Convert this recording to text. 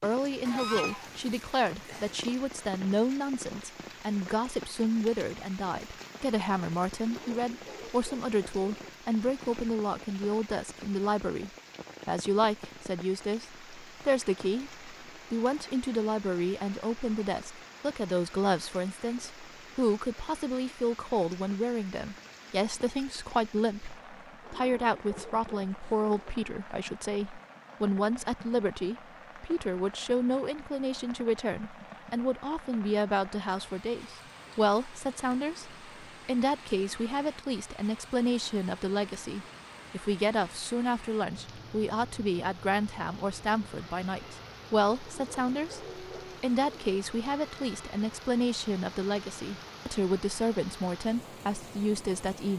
Early in her rule, she declared that she would stand no nonsense, and gossip soon withered and died. "Get a hammer, Martin," he read, "or some other tool, and break open the lock in the old desk in the library." "As you like," said Eustace. "There's the key." They went into the library and opened the desk. "Look at those gloves, for instance. Who could possibly feel cold when wearing them? Yes, the thing's quite limp. Tired out with throttling poor old Peter, I should say. When once at liberty, Peter would show no inclination to return, and would often be about the house for days." "Well," said Saunders, "in that case we have at least an explanation of the legacy. If we get off soon after lunch, we ought to be at Grantham or Stamford by night." "Well," said Saunders, "in that case we have at least an explanation of the legacy." "Better with the servants, Morton?" asked Eustace that evening.